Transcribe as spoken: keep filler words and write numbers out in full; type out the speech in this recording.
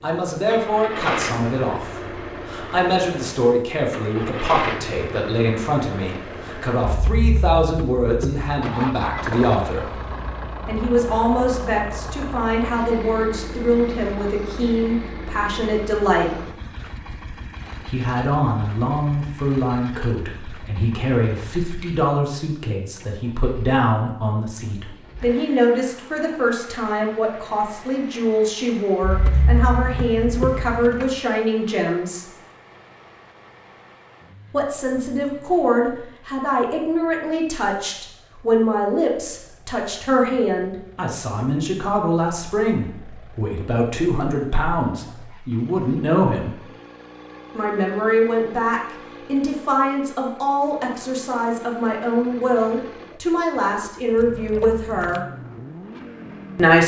I must therefore cut some of it off. I measured the story carefully with the pocket tape that lay in front of me, cut off three thousand words and handed them back to the author. And he was almost vexed to find how the words thrilled him with a keen, passionate delight. He had on a long fur-lined coat, and he carried a fifty dollar suitcase that he put down on the seat. Then he noticed for the first time what costly jewels she wore and how her hands were covered with shining gems. What sensitive chord had I ignorantly touched when my lips touched her hand? I saw him in Chicago last spring. Weighed about two hundred pounds. You wouldn't know him. My memory went back, in defiance of all exercise of my own will, to my last interview with her. Nice.